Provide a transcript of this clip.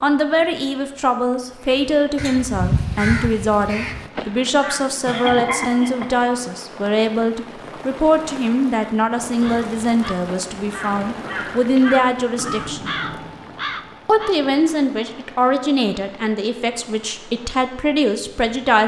On the very eve of troubles fatal to himself and to his order, the bishops of several extensive dioceses were able to report to him that not a single dissenter was to be found within their jurisdiction. Both the events in which it originated and the effects which it had produced prejudiced